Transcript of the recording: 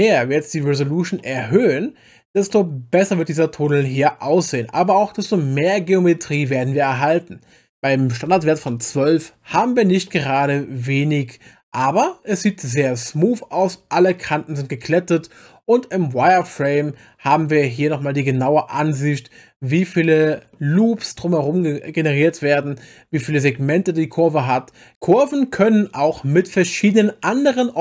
mehr wir jetzt die Resolution erhöhen, desto besser wird dieser Tunnel hier aussehen. Aber auch desto mehr Geometrie werden wir erhalten. Beim Standardwert von 12 haben wir nicht gerade wenig, aber es sieht sehr smooth aus, alle Kanten sind geglättet und im Wireframe haben wir hier nochmal die genaue Ansicht, wie viele Loops drumherum generiert werden, wie viele Segmente die Kurve hat. Kurven können auch mit verschiedenen anderen